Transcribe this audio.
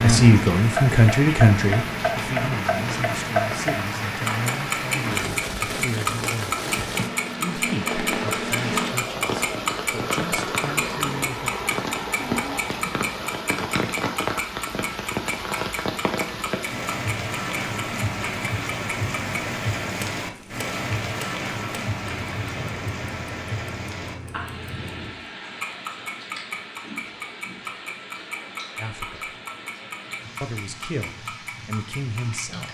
I see you going from country to country. Africa. His father was killed, and the king himself